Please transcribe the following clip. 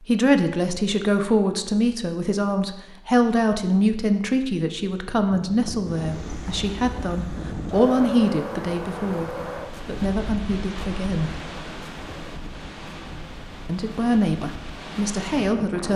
He dreaded lest he should go forwards to meet her, with his arms held out in mute entreaty that she would come and nestle there, as she had done, all unheeded the day before, but never unheeded again. By a neighbour. Mr. Hale had returned